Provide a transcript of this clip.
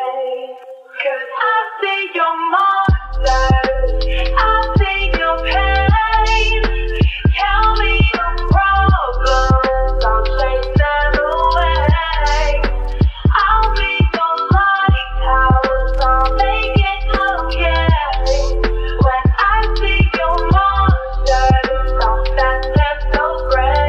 'Cause I see your monsters, I see your pain. Tell me your problems, I'll chase them away. I'll be your lighthouse, I'll make it okay. When I see your monsters, I'll stand there so brave.